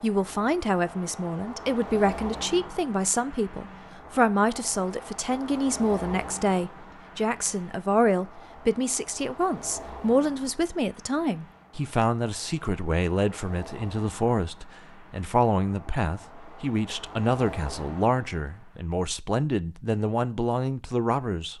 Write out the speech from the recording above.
You will find, however, Miss Morland, it would be reckoned a cheap thing by some people, for I might have sold it for 10 guineas more the next day. Jackson, of Oriel, bid me 60 at once. Morland was with me at the time. He found that a secret way led from it into the forest, and following the path, he reached another castle larger and more splendid than the one belonging to the robbers.